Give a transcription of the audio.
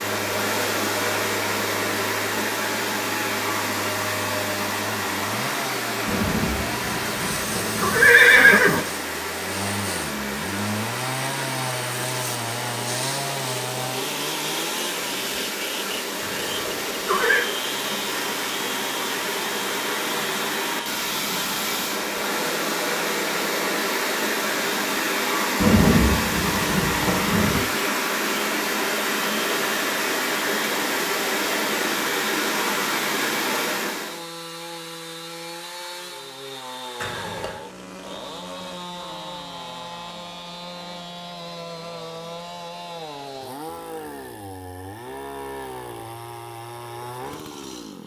(no speech)